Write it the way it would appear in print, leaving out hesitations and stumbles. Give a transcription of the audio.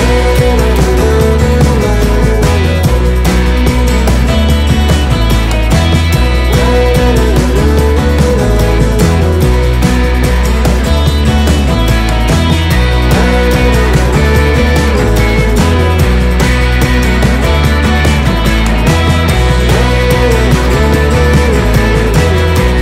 (no speech)